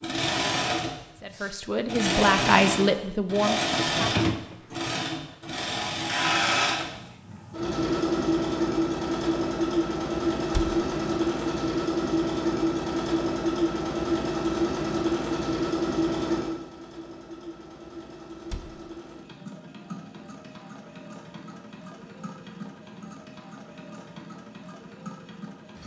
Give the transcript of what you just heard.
said Hurstwood, his black eyes lit with a warmth.